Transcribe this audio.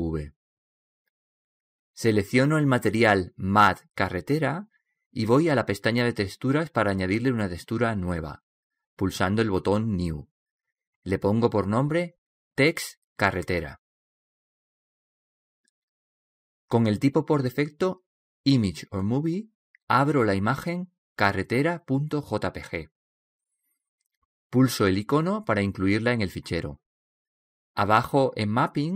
Selecciono el material Mat Carretera y voy a la pestaña de texturas para añadirle una textura nueva, pulsando el botón New. Le pongo por nombre Text Carretera. Con el tipo por defecto Image or Movie, abro la imagen carretera.jpg. Pulso el icono para incluirla en el fichero. Abajo en Mapping